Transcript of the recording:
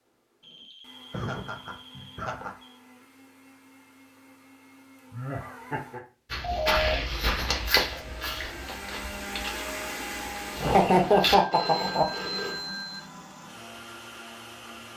(no speech)